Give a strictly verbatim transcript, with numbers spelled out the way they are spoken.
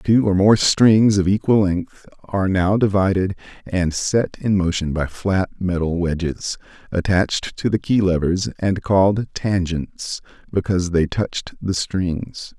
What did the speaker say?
Two or more strings of equal length are now divided and set in motion by flat metal wedges attached to the key levers and called tangents because they touched the strings.